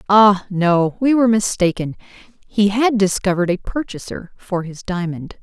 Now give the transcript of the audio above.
Ah, no, we were mistaken. He had discovered a purchaser for his diamond.